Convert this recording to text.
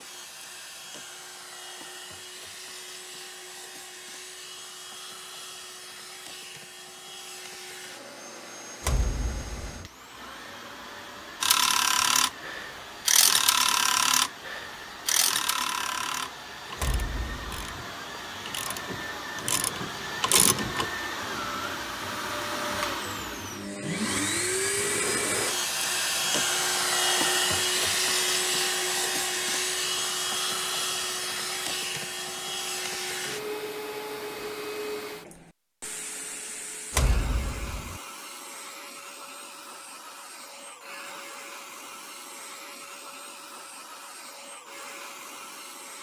(no speech)